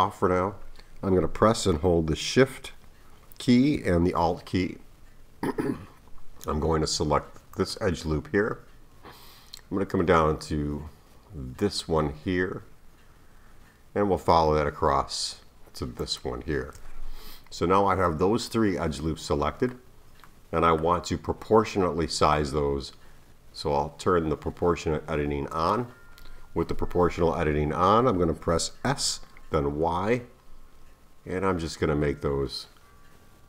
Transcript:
off for now. I'm going to press and hold the Shift key and the Alt key. I'm going to select this edge loop here. I'm going to come down to this one here, and we'll follow that across to this one here. So now I have those 3 edge loops selected, and I want to proportionately size those. So I'll turn the proportionate editing on. With the proportional editing on, I'm going to press S, then Y, and I'm just going to make those